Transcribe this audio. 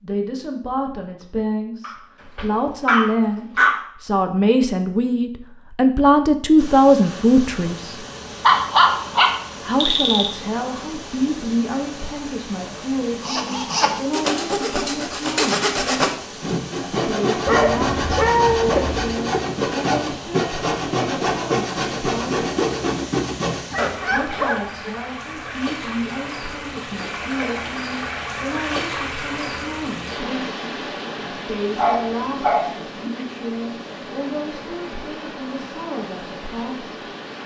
They disembarked on its banks, plowed some land, sowed maize and wheat, and planted 2,000 fruit trees. How shall I tell how deeply I repented my cruelty when I looked upon your countenance? They lived in how shall I tell how deeply I repented my cruelty when I looked upon your smiling face, a face that laughed at the future, although still free from the sorrows of the past?